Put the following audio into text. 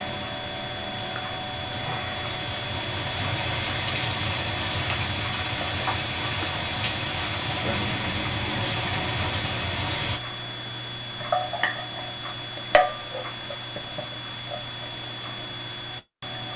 (no speech)